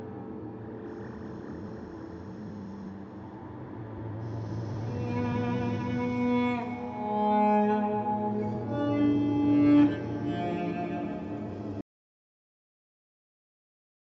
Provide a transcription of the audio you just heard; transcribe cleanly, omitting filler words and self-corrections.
(no speech)